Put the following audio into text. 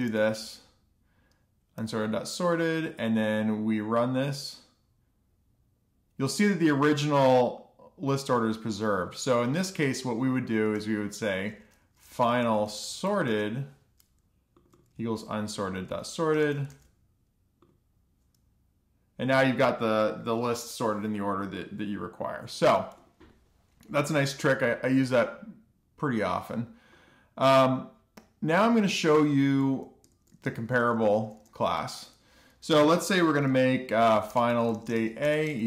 do this, unsorted.sorted, and then we run this, you'll see that the original list order is preserved. So in this case, what we would do is we would say final sorted equals unsorted.sorted. And now you've got the list sorted in the order that you require. So that's a nice trick. I use that pretty often. Now I'm going to show you the comparable class. So let's say we're going to make final date A